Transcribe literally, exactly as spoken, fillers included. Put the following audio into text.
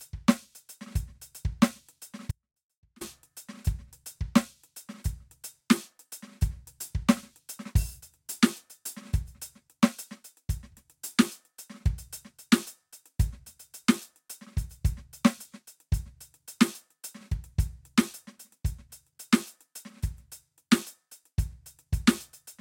(no speech)